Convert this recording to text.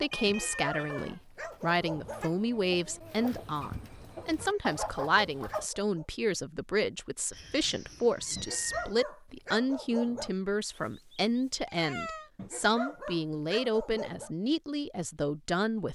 they came scatteringly, riding the foamy waves end on, and sometimes colliding with the stone piers of the bridge with sufficient force to split the unhewn timbers from end to end, some being laid open as neatly as though done with